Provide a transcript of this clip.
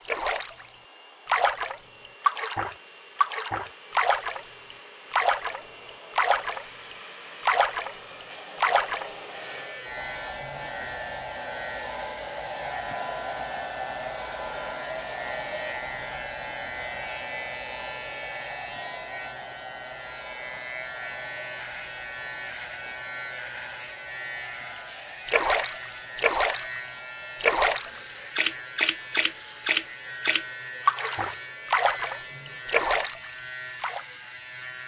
(no speech)